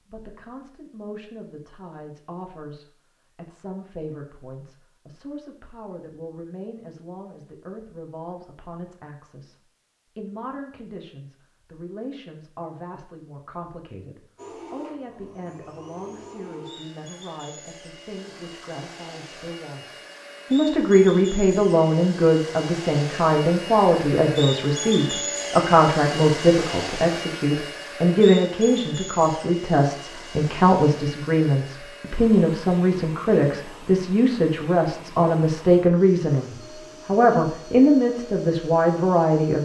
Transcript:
But the constant motion of the tides offers, at some favored points, a source of power that will remain as long as the Earth revolves upon its axis. In modern conditions, the relations are vastly more complicated. Only at the end of a long series do men arrive at the thing which gratifies their wants. They must agree to repay the loan in goods of the same kind and quality as those received, a contract most difficult to execute, and giving occasion to costly tests and countless disagreements. Opinion of some recent critics, this usage rests on a mistaken reasoning. However, in the midst of this wide variety of